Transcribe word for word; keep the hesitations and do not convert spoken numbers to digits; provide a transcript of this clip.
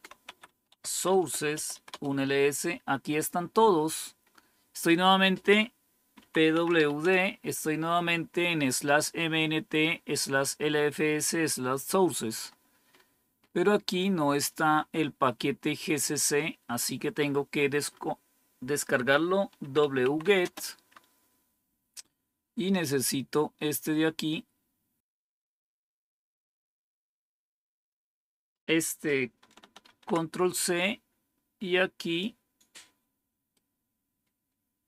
sources, un L S, aquí están todos. Estoy nuevamente P W D, estoy nuevamente en slash mnt slash lfs slash sources. Pero aquí no está el paquete G C C, así que tengo que descargarlo wget. Y necesito este de aquí. Este control C y aquí